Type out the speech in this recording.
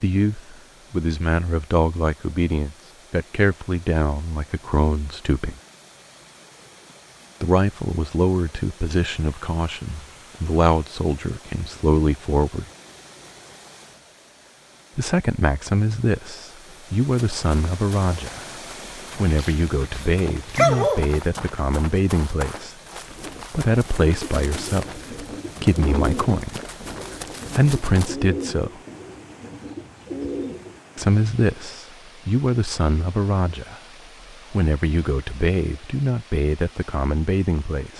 The youth, with his manner of dog-like obedience, got carefully down like a crone stooping. The rifle was lowered to a position of caution, and the loud soldier came slowly forward. The second maxim is this: you are the son of a Raja. Whenever you go to bathe, do not bathe at the common bathing place, but at a place by yourself. Give me my coin. And the prince did so. Maxim is this: you are the son of a Raja. Whenever you go to bathe, do not bathe at the common bathing place,